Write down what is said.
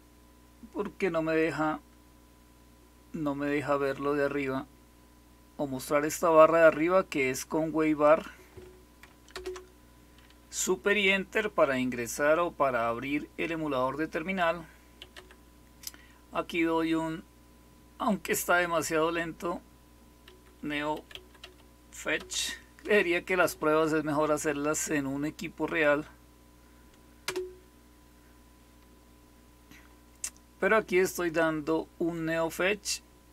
porque no me deja verlo de arriba o mostrar esta barra de arriba que es con Waybar. Super y Enter para ingresar o para abrir el emulador de terminal. Aquí doy aunque está demasiado lento, Neo Fetch. Creería que las pruebas es mejor hacerlas en un equipo real. Pero aquí estoy dando un Neo Fetch